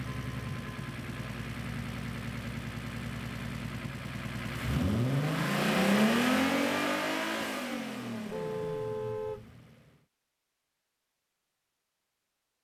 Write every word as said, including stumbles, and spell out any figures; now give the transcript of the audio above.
(no speech)